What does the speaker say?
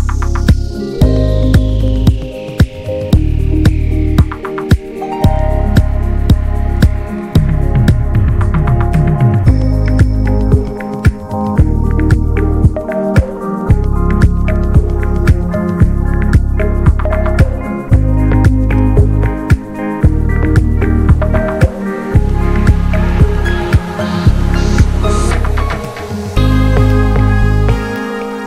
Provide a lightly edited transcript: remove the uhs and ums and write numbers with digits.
(no speech)